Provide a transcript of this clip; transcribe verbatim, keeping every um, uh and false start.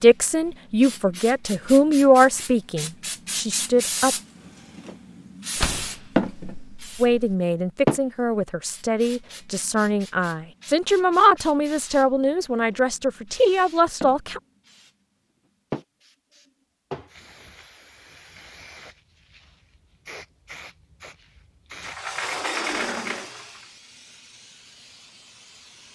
Dixon, you forget to whom you are speaking. She stood up, waiting maid and fixing her with her steady, discerning eye. Since your mamma told me this terrible news when I dressed her for tea, I've lost all count.